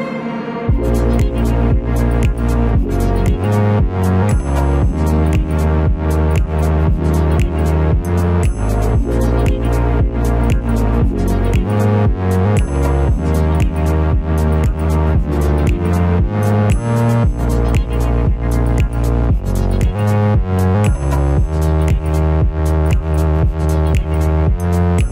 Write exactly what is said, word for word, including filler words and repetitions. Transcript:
(no speech)